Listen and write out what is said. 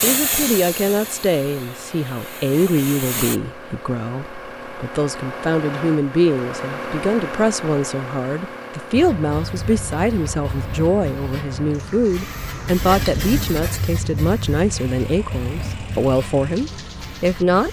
It is a pity I cannot stay and see how angry you will be, you growl. But those confounded human beings have begun to press one so hard. The field mouse was beside himself with joy over his new food, and thought that beechnuts tasted much nicer than acorns. But well for him. If not,